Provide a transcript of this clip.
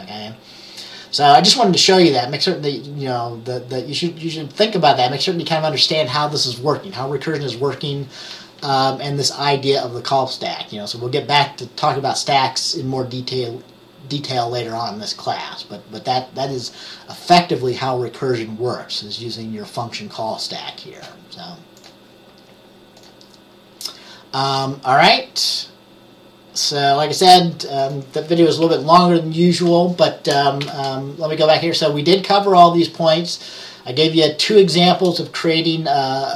Okay, so I just wanted to show you that, make certain that that you should think about that, make certain you kind of understand how this is working, how recursion is working, and this idea of the call stack. So we'll get back to talk about stacks in more detail later on in this class, but that is effectively how recursion works, is using your function call stack here. So all right, so like I said, the video is a little bit longer than usual, but let me go back here. So we did cover all these points. I gave you 2 examples of creating